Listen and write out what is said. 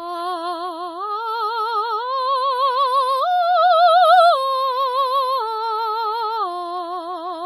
(no speech)